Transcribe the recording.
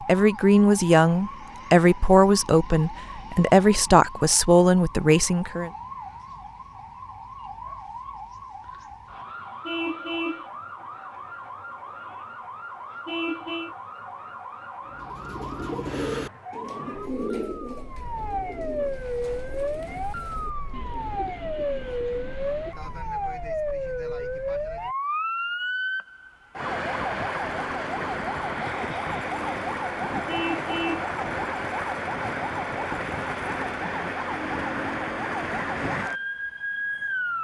Every green was young, every pore was open, and every stalk was swollen with the racing current.